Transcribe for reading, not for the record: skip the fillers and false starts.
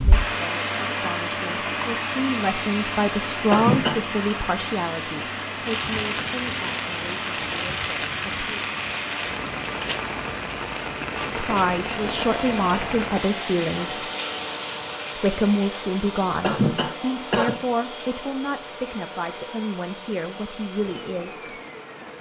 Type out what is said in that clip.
astonishment were 2 lessons by the strong sisterly partiality which made him admiration for Leopold appear prize was shortly lost in other feelings. Wickham will soon be gone, and therefore it will not signify to any one here what he really is.